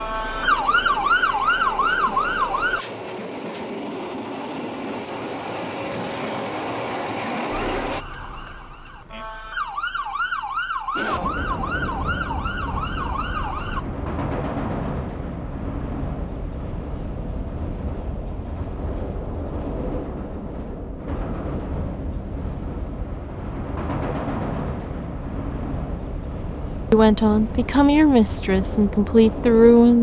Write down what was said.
He went on, "Become your mistress and complete the ruin